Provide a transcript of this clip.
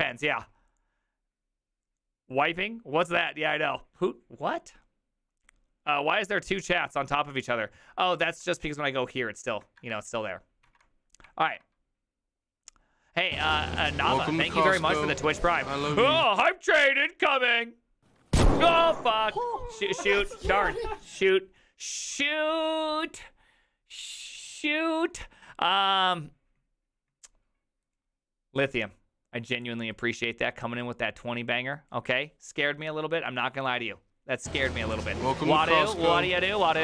Depends, yeah. Wiping? What's that? Yeah, I know. Who? What? Why is there 2 chats on top of each other? Oh, that's just because when I go here, it's still, it's still there. All right. Hey, Nava, thank you very much for the Twitch Prime. Oh, hype train incoming. Oh, fuck. Shoot. Darn. Shoot. Lithium. I genuinely appreciate that coming in with that 20 banger. Okay. Scared me a little bit. I'm not going to lie to you. That scared me a little bit. Welcome to Costco. What do you do?